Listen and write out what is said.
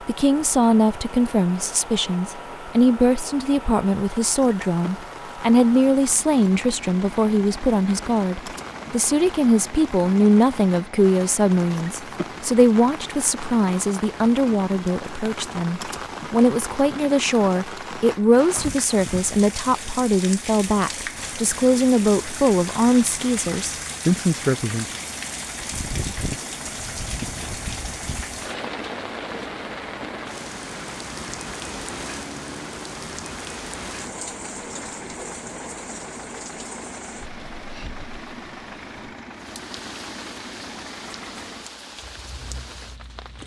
The king saw enough to confirm his suspicions, and he burst into the apartment with his sword drawn, and had nearly slain Tristram before he was put on his guard. The Sudik and his people knew nothing of Kuyo's submarines, so they watched with surprise as the underwater boat approached them. When it was quite near the shore, it rose to the surface and the top parted and fell back, disclosing a boat full of armed skeezers. Vincent's resident.